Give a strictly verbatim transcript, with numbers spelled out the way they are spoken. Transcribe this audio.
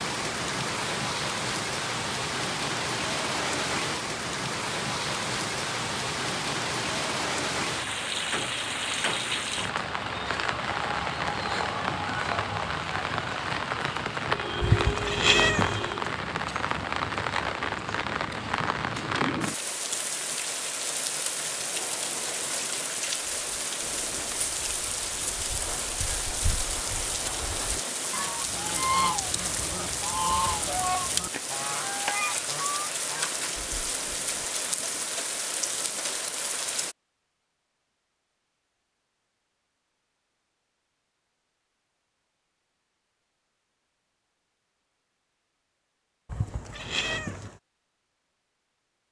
(no speech)